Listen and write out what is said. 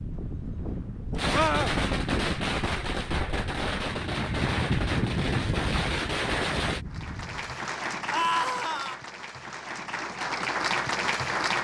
(no speech)